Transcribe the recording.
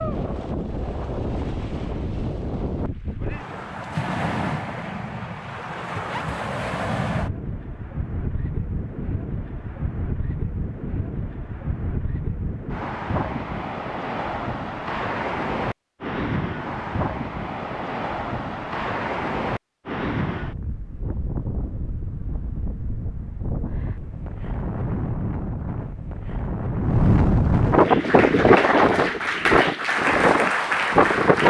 (no speech)